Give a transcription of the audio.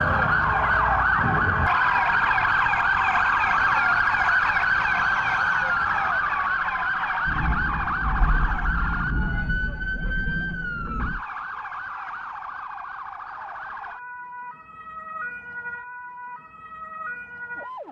(no speech)